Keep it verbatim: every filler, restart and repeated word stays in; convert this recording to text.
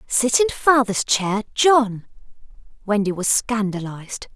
Sit in Father's chair, John. Wendy was scandalised.